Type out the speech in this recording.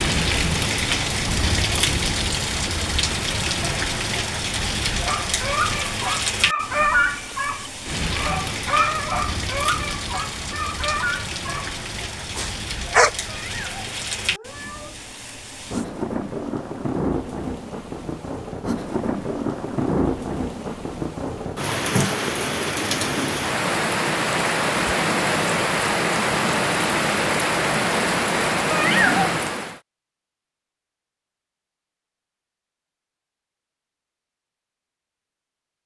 (no speech)